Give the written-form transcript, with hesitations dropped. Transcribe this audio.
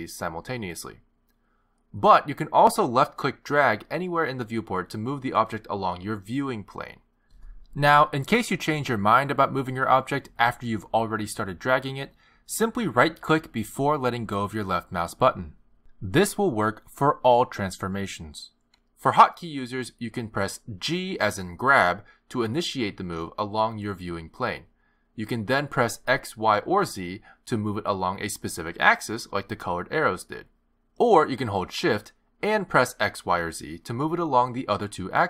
simultaneously. But you can also left-click drag anywhere in the viewport to move the object along your viewing plane. Now, in case you change your mind about moving your object after you've already started dragging it, simply right-click before letting go of your left mouse button. This will work for all transformations. For hotkey users, you can press G as in grab to initiate the move along your viewing plane. You can then press X, Y, or Z to move it along a specific axis like the colored arrows did. Or you can hold Shift and press X, Y, or Z to move it along the other two axes.